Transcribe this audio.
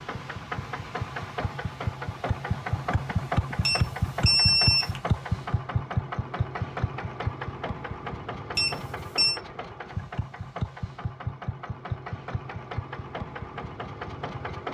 (no speech)